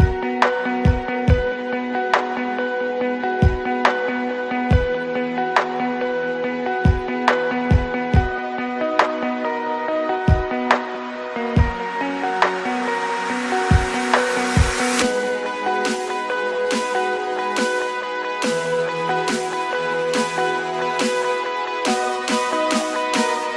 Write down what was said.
(no speech)